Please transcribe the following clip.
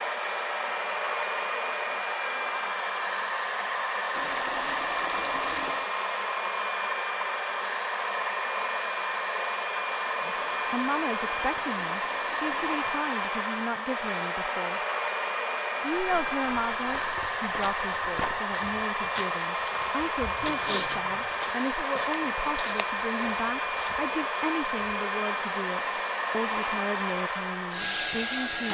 And Mama is expecting you. She is sitting crying because you did not give her any before. You know, Karamazov, he dropped his voice so that no one could hear them. I feel dreadfully sad, and if it were only possible to bring him back, I'd give anything in the world to do it. Old retired military man, 82